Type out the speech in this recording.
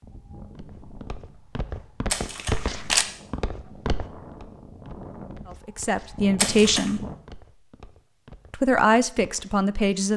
Accept the invitation. With her eyes fixed upon the pages of